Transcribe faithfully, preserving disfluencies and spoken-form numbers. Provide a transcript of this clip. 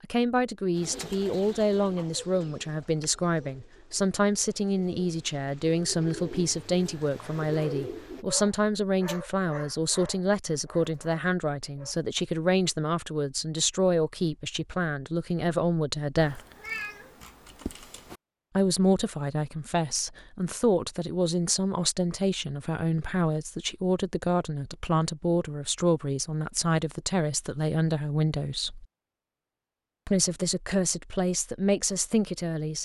I came by degrees to be all day long in this room which I have been describing, sometimes sitting in the easy chair doing some little piece of dainty work for my lady, or sometimes arranging flowers or sorting letters according to their handwriting so that she could arrange them afterwards and destroy or keep as she planned, looking ever onward to her death. I was mortified, I confess, and thought that it was in some ostentation of her own powers that she ordered the gardener to plant a border of strawberries on that side of the terrace that lay under her windows. Of this accursed place that makes us think it earlies,